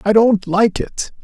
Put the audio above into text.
I don't like it.